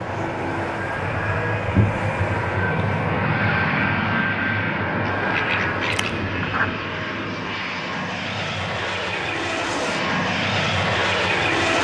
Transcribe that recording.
(no speech)